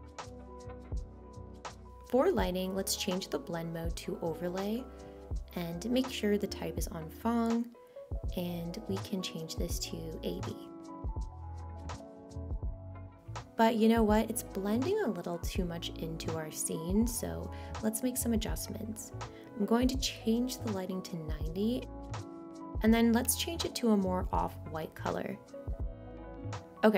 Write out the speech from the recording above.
For lighting, let's change the blend mode to overlay and make sure the type is on Phong, and we can change this to AB. But you know what? It's blending a little too much into our scene, so let's make some adjustments. I'm going to change the lighting to 90, and then let's change it to a more off-white color. Okay,